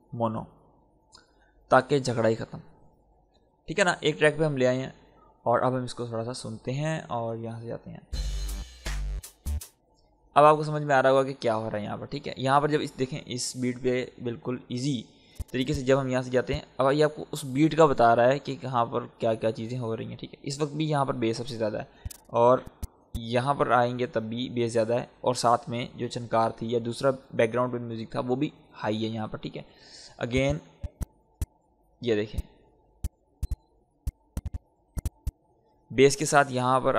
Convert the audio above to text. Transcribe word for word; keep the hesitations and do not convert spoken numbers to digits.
Mono, ताकि झगड़ा ही ख़त्म। ठीक है ना, एक ट्रैक पे हम ले आए हैं और अब हम इसको थोड़ा सा सुनते हैं और यहाँ से जाते हैं। अब आपको समझ में आ रहा होगा कि क्या हो रहा है यहाँ पर। ठीक है, यहाँ पर जब इस देखें इस बीट पे बिल्कुल इजी तरीके से जब हम यहाँ से जाते हैं, अब ये आपको उस बीट का बता रहा है कि कहाँ पर क्या क्या चीज़ें हो रही हैं। ठीक है, इस वक्त भी यहाँ पर बेस सबसे ज़्यादा है और यहाँ पर आएंगे तब भी बेस ज़्यादा है और साथ में जो चनकार थी या दूसरा बैकग्राउंड पे म्यूज़िक था वो भी हाई है यहाँ पर। ठीक है, अगेन ये देखें बेस के साथ यहाँ पर